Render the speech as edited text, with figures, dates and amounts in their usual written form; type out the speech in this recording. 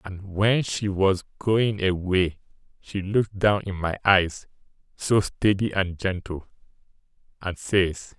And when she was going away, she looked down in my eyes, so steady and gentle, and says,